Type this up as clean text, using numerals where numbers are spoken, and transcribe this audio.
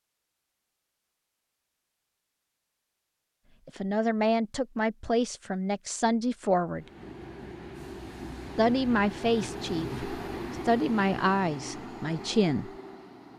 if another man took my place from next Sunday forward. Study my face, Chief. Study my eyes, my chin.